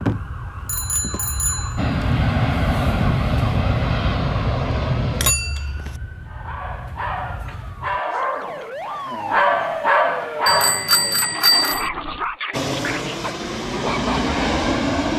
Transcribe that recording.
(no speech)